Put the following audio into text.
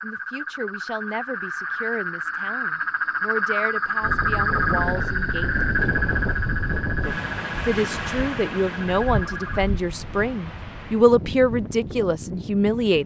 In the future we shall never be secure in this town, nor dare to pass beyond the walls and gate. If it is true that you have no one to defend your spring, you will appear ridiculous and humiliated.